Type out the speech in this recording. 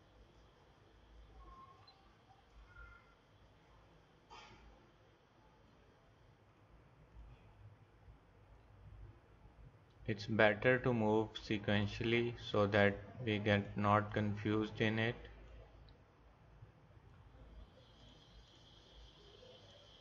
It's better to move sequentially so that we get not confused in it.